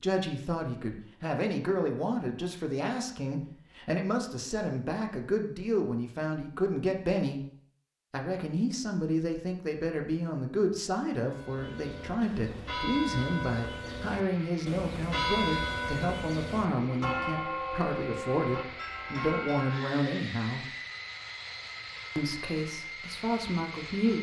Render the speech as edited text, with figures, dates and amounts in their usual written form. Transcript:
Judgy thought he could have any girl he wanted just for the asking, and it must have set him back a good deal when he found he couldn't get Benny. I reckon he's somebody they think they better be on the good side of, for they've tried to please him by hiring his no-account brother to help on the farm when they can't hardly afford it and don't want him around anyhow. In this case, as far as Michael knew,